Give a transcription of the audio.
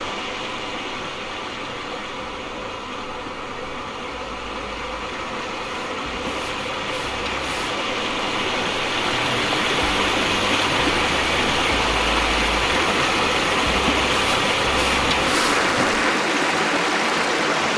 (no speech)